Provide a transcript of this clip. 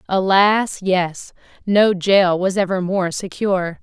Alas, yes, no jail was ever more secure.